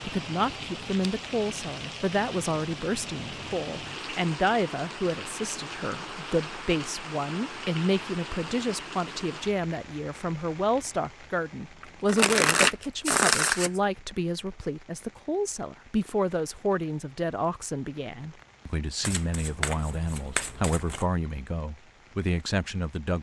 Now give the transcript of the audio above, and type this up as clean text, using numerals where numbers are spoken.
He could not keep them in the coal cellar, for that was already bursting with coal, and Diva, who had assisted her, the base one, in making a prodigious quantity of jam that year from her well-stocked garden, was aware that the kitchen cupboards were like to be as replete as the coal cellar before those hoardings of dead oxen began. Going to see many of the wild animals, however far you may go, with the exception of the dug